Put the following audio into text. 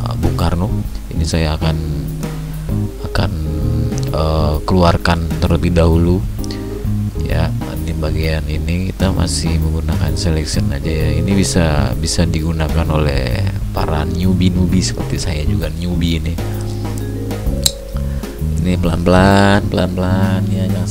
Bung Karno. Ini saya akan keluarkan terlebih dahulu ya. Di bagian ini kita masih menggunakan selection aja ya. Ini bisa digunakan oleh para newbie seperti saya juga newbie ini. Ini pelan-pelan ya, jangan